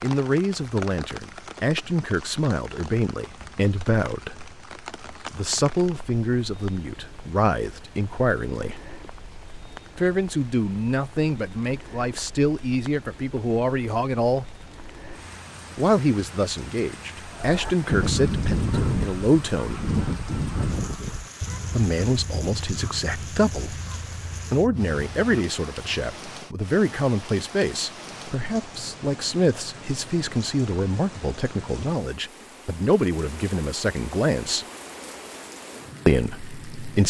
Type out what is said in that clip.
In the rays of the lantern, Ashton-Kirk smiled urbanely and bowed. The supple fingers of the mute writhed inquiringly. Servants who do nothing but make life still easier for people who already hog it all? While he was thus engaged, Ashton-Kirk said to Pendleton in a low tone, "The man was almost his exact double. An ordinary, everyday sort of a chap, with a very commonplace face. Perhaps, like Smith's, his face concealed a remarkable technical knowledge, but nobody would have given him a second glance." Instead